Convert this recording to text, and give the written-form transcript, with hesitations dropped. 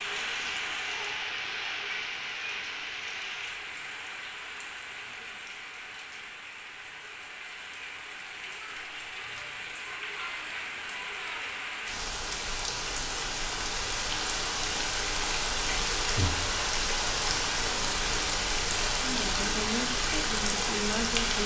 Imagen